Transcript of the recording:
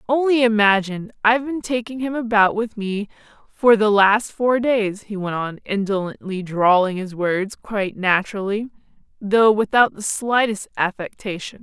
Only imagine, I've been taking him about with me for the last 4 days, he went on, indolently drawling his words quite naturally, though without the slightest affectation.